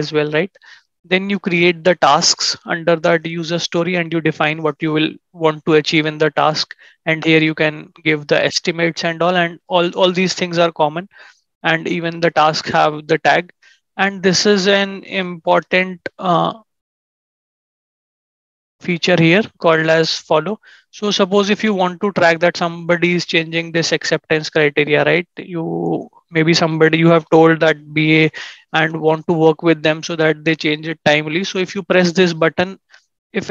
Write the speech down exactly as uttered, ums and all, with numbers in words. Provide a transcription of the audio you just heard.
as well, right? Then you create the tasks under that user story and you define what you will want to achieve in the task. And here you can give the estimates and all, and all, all these things are common. And even the tasks have the tag. And this is an important uh, feature here called as follow. So suppose if you want to track that somebody is changing this acceptance criteria, right? You maybe somebody you have told that B A and want to work with them so that they change it timely. So if you press this button,